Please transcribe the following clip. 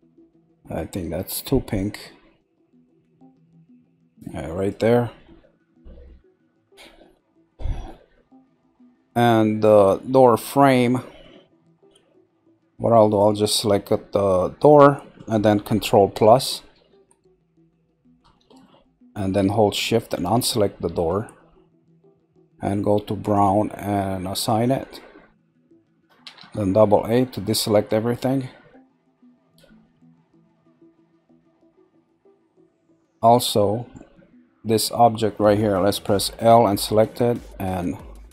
I think that's too pink. Right there. And the door frame, what I'll do, I'll just select the door and then Control+, and then hold Shift and unselect the door and go to brown and assign it, then double A to deselect everything. Also this object right here, let's press L and select it and